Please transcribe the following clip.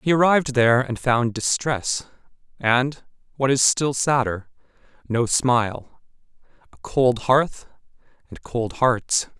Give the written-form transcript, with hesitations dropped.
He arrived there and found distress, and, what is still sadder, no smile, a cold hearth and cold hearts.